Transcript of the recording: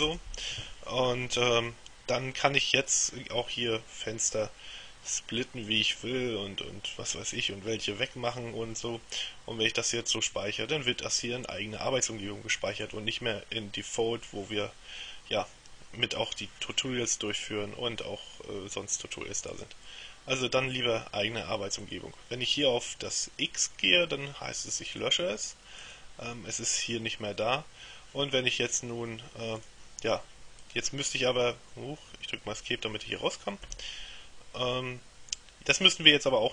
so. Und dann kann ich jetzt auch hier Fenster splitten, wie ich will und was weiß ich und welche wegmachen und so. Und wenn ich das jetzt so speichere, dann wird das hier in eigene Arbeitsumgebung gespeichert und nicht mehr in Default, wo wir ja mit auch die Tutorials durchführen und auch sonst Tutorials da sind. Also dann lieber eigene Arbeitsumgebung. Wenn ich hier auf das X gehe, dann heißt es, ich lösche es. Es ist hier nicht mehr da. Und wenn ich jetzt nun, ja, jetzt müsste ich aber, ich drücke mal Escape, damit ich hier rauskomme. Das müssten wir jetzt aber auch